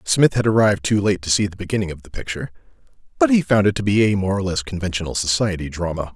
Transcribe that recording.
Smith had arrived too late to see the beginning of the picture, but he found it to be a more or less conventional society drama.